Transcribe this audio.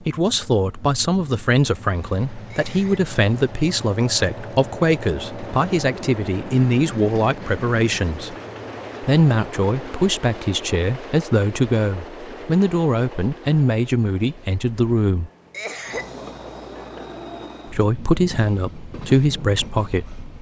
It was thought by some of the friends of Franklin that he would offend the peace-loving sect of Quakers by his activity in these warlike preparations. Then Mountjoy pushed back his chair as though to go, when the door opened and Major Moody entered the room. Joy put his hand up to his breast pocket